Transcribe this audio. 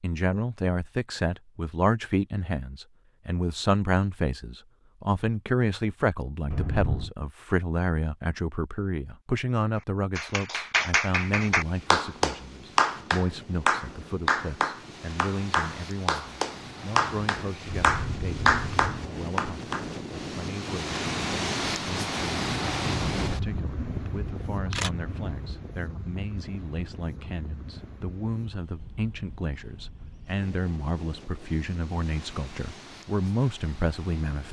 In general, they are thick-set, with large feet and hands, and with sun-browned faces, often curiously freckled like the petals of Fritillaria atropurpurea. Pushing on up the rugged slopes, I found many delightful seclusions, moist nooks at the foot of cliffs, and lilies in every one of them, not growing close together in daisies, well apart, with plenty of room. In particular, with the forests on their flanks, their mazy, lace-like canyons, the wombs of the ancient glaciers, and their marvelous profusion of ornate sculpture, were most impressively manifest.